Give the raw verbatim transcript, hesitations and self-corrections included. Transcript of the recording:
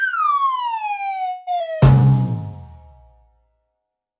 (no speech)